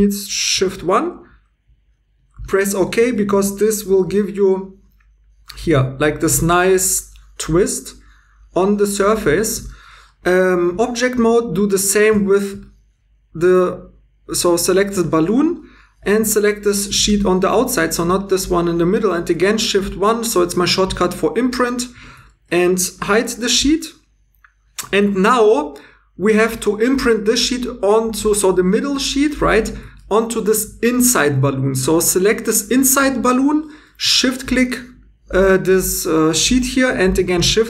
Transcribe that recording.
It's Shift-1. Press OK, because this will give you here like this nice twist on the surface. Object mode, do the same with so select the balloon and select this sheet on the outside, so not this one in the middle, and again Shift-1, so it's my shortcut for imprint, and hide the sheet. And now we have to imprint this sheet onto, so the middle sheet, right, onto this inside balloon. So select this inside balloon, shift click this sheet here, and again shift